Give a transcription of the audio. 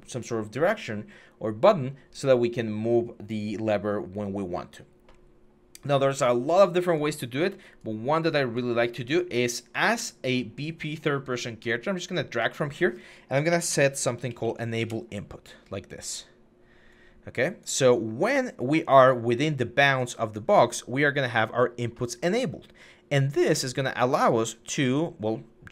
some sort of direction or button so that we can move the lever when we want to. Now, there's a lot of different ways to do it, but one that I really like to do is as a BP third-person character, I'm just going to drag from here, and I'm going to set something called enable input, like this. Okay, so when we are within the bounds of the box, we are going to have our inputs enabled. And this is going to allow us to, well,